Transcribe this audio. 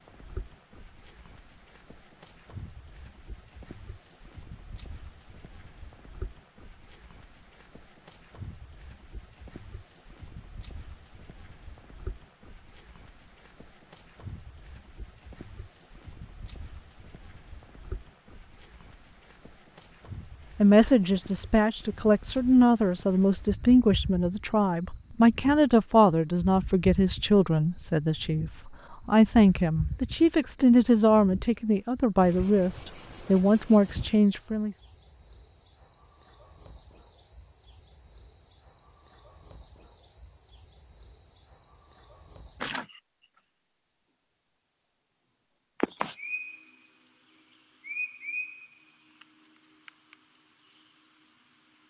A message is dispatched to collect certain others of the most distinguished men of the tribe. "My Canada father does not forget his children," said the chief. "I thank him." The chief extended his arm and taking the other by the wrist, they once more exchanged friendly